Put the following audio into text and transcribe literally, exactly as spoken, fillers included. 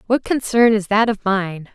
What concern is that of mine?